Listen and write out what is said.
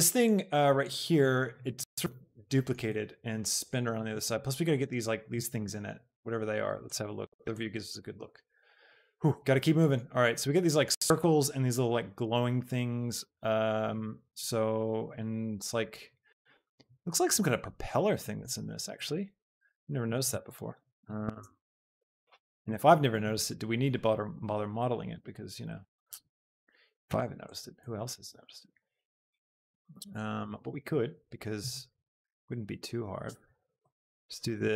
This thing right here, it's sort of duplicated and spin around the other side. Plus we got to get these these things in it, whatever they are. Let's have a look. The view gives us a good look. Whew, got to keep moving. All right, so we get these circles and these little glowing things. And it's looks like some kind of propeller thing that's in this actually. Never noticed that before. And if I've never noticed it, do we need to bother modeling it? Because if I haven't noticed it, who else has noticed it? But we could, because it wouldn't be too hard. Just do this.